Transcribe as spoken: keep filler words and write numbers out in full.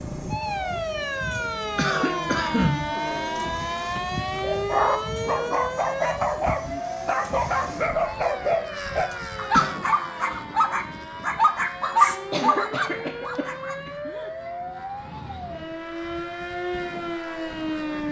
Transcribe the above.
(no speech)